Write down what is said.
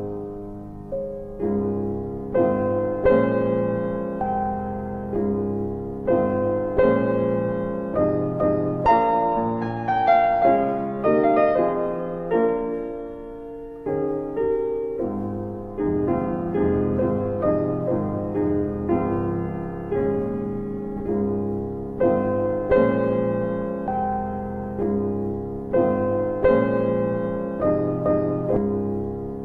(no speech)